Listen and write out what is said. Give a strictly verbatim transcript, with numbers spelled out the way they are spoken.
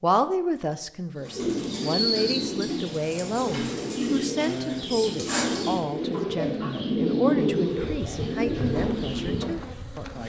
While they were thus conversing, one lady slipped away alone, who sent and told it all to the gentlemen, in order to increase and heighten their pleasure too.